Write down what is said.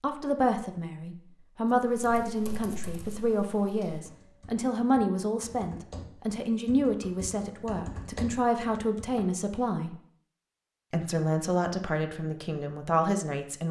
After the birth of Mary, her mother resided in the country for 3 or 4 years, until her money was all spent and her ingenuity was set at work to contrive how to obtain a supply. And Sir Launcelot departed from the kingdom with all his knights and